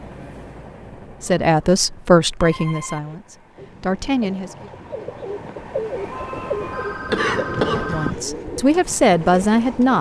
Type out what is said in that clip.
said Athos, first breaking the silence. D'Artagnan has... once. As we have said, Bazin had not